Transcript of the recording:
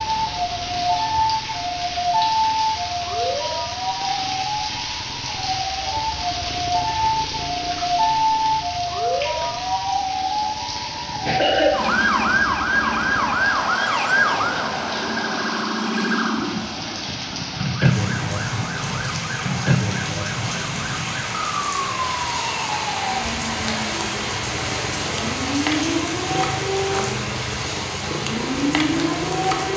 (no speech)